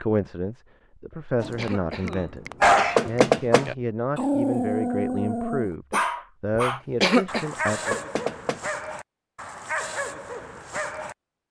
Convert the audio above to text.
coincidence, the professor had not invented. And Kim, he had not even very greatly improved, though he had pushed him up